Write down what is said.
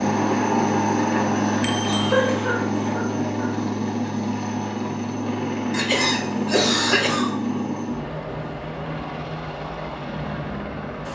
(no speech)